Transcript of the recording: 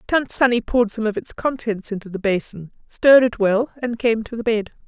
Tunt Sunny poured some of its contents into the basin, stirred it well, and came to the bed.